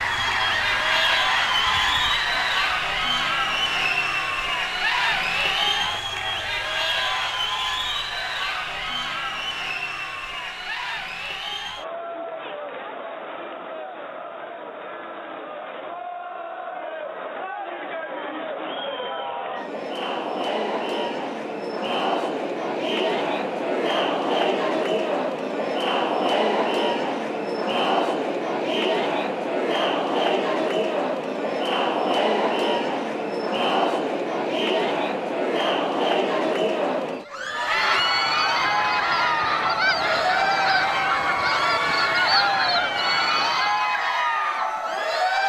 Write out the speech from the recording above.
(no speech)